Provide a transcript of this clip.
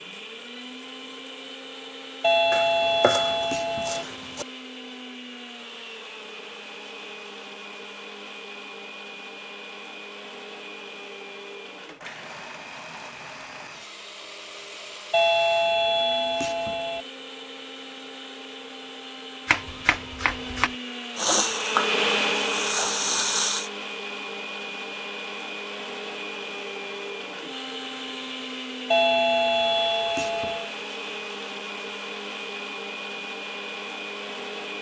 (no speech)